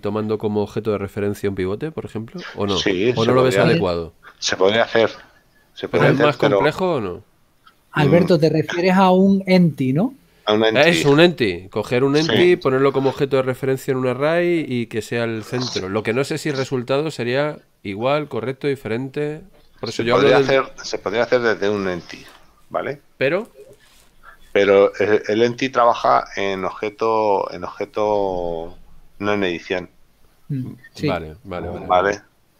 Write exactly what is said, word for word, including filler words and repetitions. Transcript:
tomando como objeto de referencia un pivote, por ejemplo, o no, sí, o no lo ves adecuado. Se podría hacer. Se ¿Pero es hacer, más pero... complejo o no? Alberto, te refieres a un enti, ¿no? A un enti. Eso, un enti. Coger un enti, sí. ponerlo como objeto de referencia en un array y que sea el centro. Lo que no sé si el resultado sería igual, correcto, diferente. Por eso se, yo podría hablo del... hacer, se podría hacer desde un enti, ¿vale? Pero... Pero el enti trabaja en objeto, en objeto no en edición. Sí. Vale, vale, vale. ¿Vale?